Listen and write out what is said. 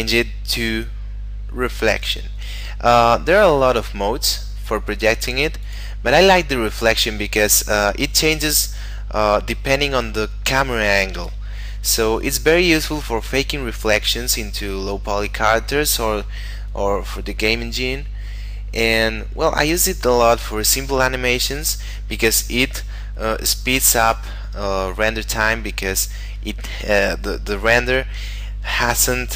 it to reflection. There are a lot of modes for projecting it, but I like the reflection because it changes depending on the camera angle. So it's very useful for faking reflections into low poly characters or for the game engine. And well, I use it a lot for simple animations because it speeds up render time, because it the render hasn't